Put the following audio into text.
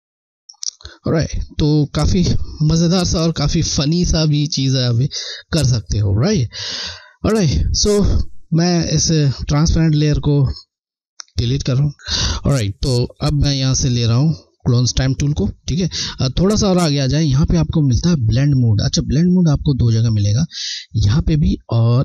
Right, तो काफी मजेदार सा और काफी फनी सा भी चीज है, अभी कर सकते हो। राइट, सो मैं इस ट्रांसपेरेंट लेयर को डिलीट कर रहा हूँ। राइट, तो अब मैं यहाँ से ले रहा हूँ क्लोन्स टाइम टूल को। ठीक है, थोड़ा सा और आगे आ जाए, यहाँ पे आपको मिलता है ब्लेंड मोड। अच्छा, ब्लेंड मोड आपको दो जगह मिलेगा, यहाँ पे भी और